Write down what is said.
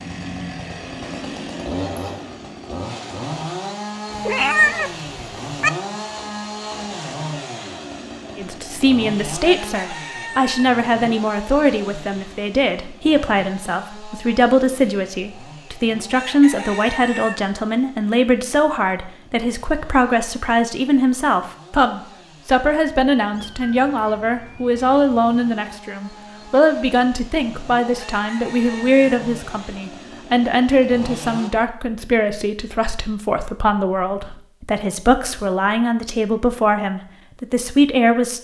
To see me in this state, sir. I should never have any more authority with them if they did. He applied himself, with redoubled assiduity, to the instructions of the white-headed old gentleman, and labored so hard that his quick progress surprised even himself. Come, supper has been announced, and young Oliver, who is all alone in the next room, will have begun to think by this time that we have wearied of his company, and entered into some dark conspiracy to thrust him forth upon the world. That his books were lying on the table before him, that the sweet air was